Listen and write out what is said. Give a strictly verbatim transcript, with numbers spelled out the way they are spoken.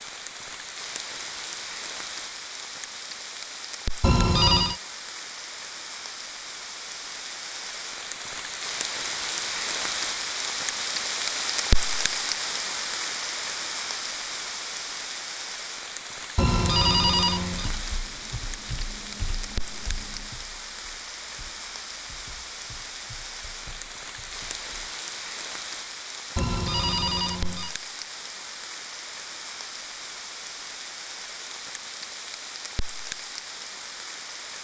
(no speech)